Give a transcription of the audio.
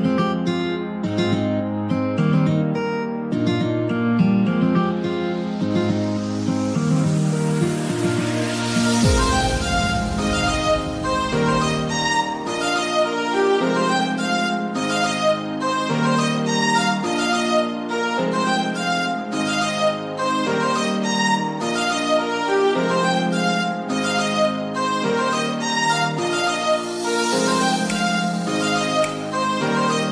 (no speech)